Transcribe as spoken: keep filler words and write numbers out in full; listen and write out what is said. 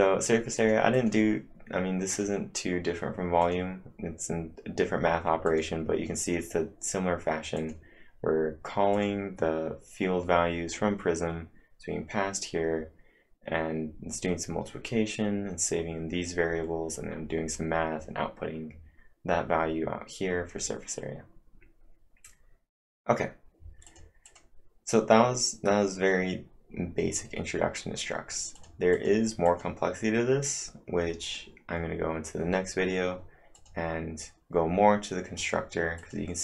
So surface area, I didn't do, I mean, this isn't too different from volume. It's a different math operation, but you can see it's a similar fashion. We're calling the field values from Prism, so being passed here, and it's doing some multiplication and saving these variables, and then doing some math and outputting that value out here for surface area. Okay, so that was, that was very basic introduction to structs. There is more complexity to this, which I'm going to go into the next video and go more to the constructor, because you can see